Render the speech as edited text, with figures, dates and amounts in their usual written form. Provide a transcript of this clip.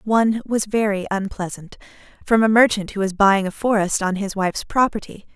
One was very unpleasant, from a merchant who was buying a forest on his wife's property.